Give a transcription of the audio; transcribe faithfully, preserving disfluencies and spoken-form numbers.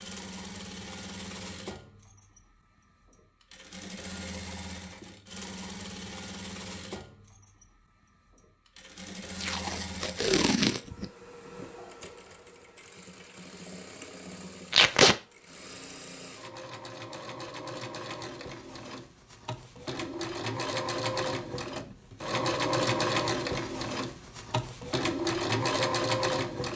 (no speech)